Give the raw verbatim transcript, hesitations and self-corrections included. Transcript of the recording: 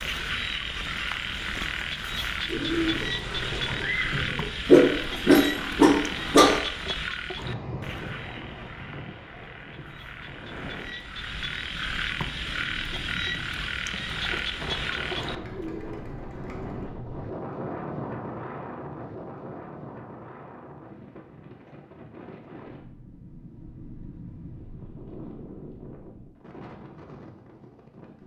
(no speech)